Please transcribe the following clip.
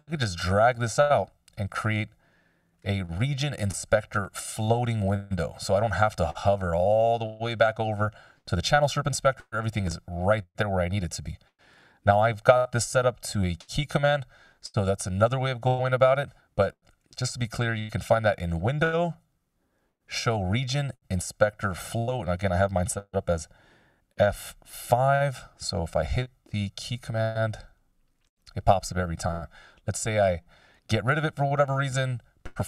could just drag this out and create a region inspector floating window. So I don't have to hover all the way back over to the channel strip inspector. Everything is right there where I need it to be. Now I've got this set up to a key command. So that's another way of going about it. But just to be clear, you can find that in window, show region inspector float. And again, I have mine set up as F5. So if I hit the key command, it pops up every time. Let's say I get rid of it for whatever reason, prefer